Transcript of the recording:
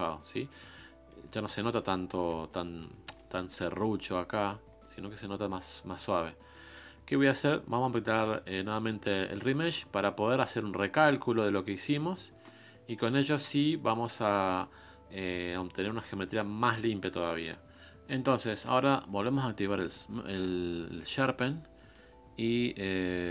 ¿sí? Ya no se nota tanto tan serrucho acá, sino que se nota más suave. ¿Qué voy a hacer? Vamos a aplicar nuevamente el remesh para poder hacer un recálculo de lo que hicimos, y con ello sí vamos a obtener una geometría más limpia todavía. Entonces ahora volvemos a activar el Sharpen y